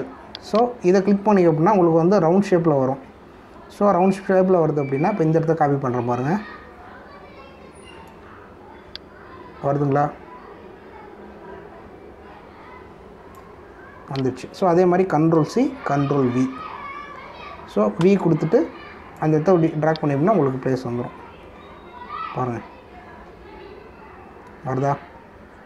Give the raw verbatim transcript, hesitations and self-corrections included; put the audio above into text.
So இதை click பண்ணிங்க அப்படின்னா உங்களுக்கு வந்து ரவுண்ட் ஷேப்பில் வரும். ஸோ ரவுண்ட் ஷேப்பில் வருது அப்படின்னா இப்போ இந்த இடத்த காப்பி பண்ணுற பாருங்கள், வருதுங்களா, வந்துடுச்சு. ஸோ அதே மாதிரி control C control V, so we கொடுத்துட்டு அந்த இடத்த ட்ராக் பண்ணிங்கன்னா உங்களுக்கு ப்ளேஸ் வந்துடும். பாருங்கள் வருதா?